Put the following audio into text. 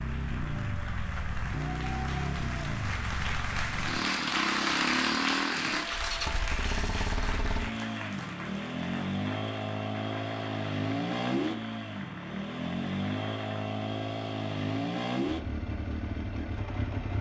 (no speech)